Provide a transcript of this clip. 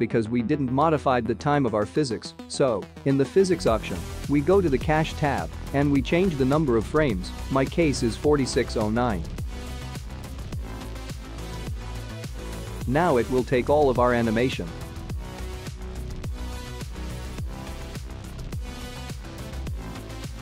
because we didn't modify the time of our physics, so, in the physics option, we go to the cache tab and we change the number of frames. My case is 4609. Now it will take all of our animation.